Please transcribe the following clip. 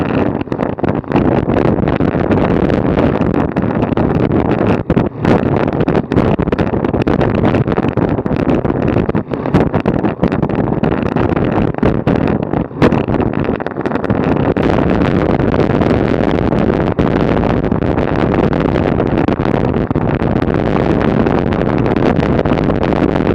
(no speech)